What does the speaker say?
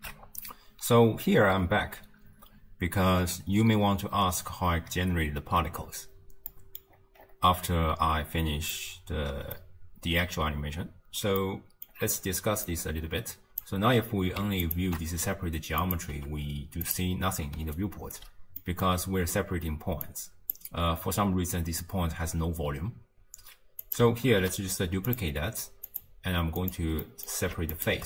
So here I'm back, because you may want to ask how I generate the particles after I finish the actual animation. So let's discuss this a little bit. So now if we only view this separate geometry, we do see nothing in the viewport because we're separating points. For some reason, this point has no volume. So here, let's just duplicate that, and I'm going to separate the face.